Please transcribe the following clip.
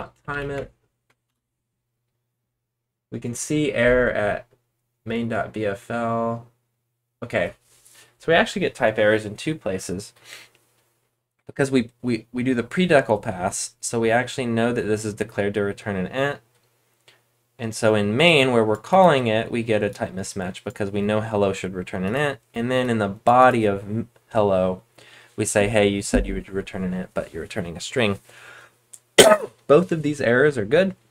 time it. We can see error at main.bfl. Okay, so we actually get type errors in 2 places because we do the pre-decal pass, so we actually know that this is declared to return an int. And so in main, where we're calling it, we get a type mismatch because we know hello should return an int. And then in the body of hello, we say, hey, you said you would return an int, but you're returning a string. Both of these errors are good.